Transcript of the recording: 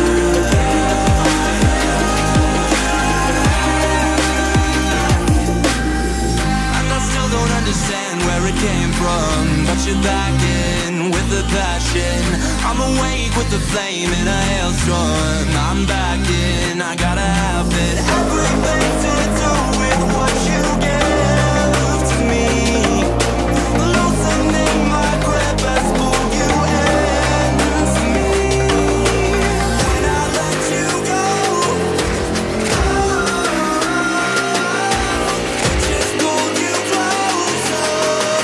You're back in with the passion. I'm awake with the flame in a hailstorm. I'm back in, I gotta have it. Everything to do with what you give to me. Loosening my grip as pull you into me. When I let you go, it just pulled you closer.